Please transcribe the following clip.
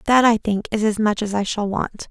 That, I think, is as much as I shall want.